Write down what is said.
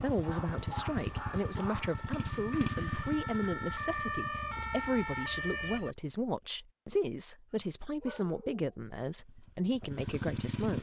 bell was about to strike, and it was a matter of absolute and pre-eminent necessity that everybody should look well at his watch. As is, that his pipe is somewhat bigger than theirs, and he can make a greater smoke.